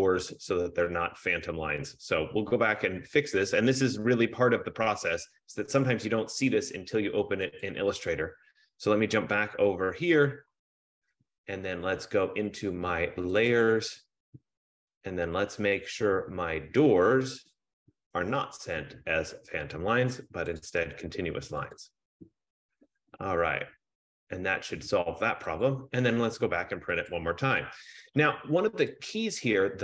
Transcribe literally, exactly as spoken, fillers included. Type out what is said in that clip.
doors so that they're not phantom lines. So we'll go back and fix this. And this is really part of the process, is that sometimes you don't see this until you open it in Illustrator. So let me jump back over here, and then let's go into my layers. And then let's make sure my doors are not sent as phantom lines, but instead continuous lines. All right. And that should solve that problem. And then let's go back and print it one more time. Now, one of the keys here